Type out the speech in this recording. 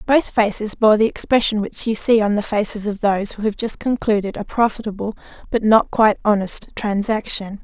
Both faces bore the expression which you see on the faces of those who have just concluded a profitable but not quite honest transaction.